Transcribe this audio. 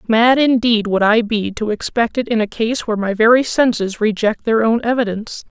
Mad indeed would I be to expect it in a case where my very senses reject their own evidence.